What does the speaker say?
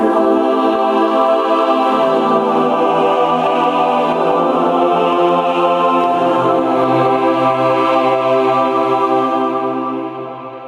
(no speech)